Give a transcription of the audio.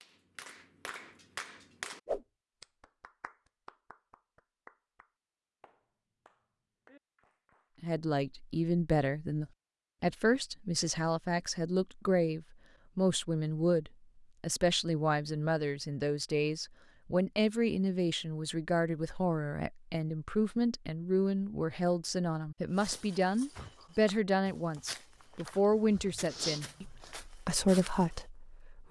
Had liked even better than the... At first, Mrs. Halifax had looked grave. Most women would, especially wives and mothers in those days, when every innovation was regarded with horror and improvement and ruin were held synonymous. If it must be done, better done at once, before winter sets in. A sort of hut,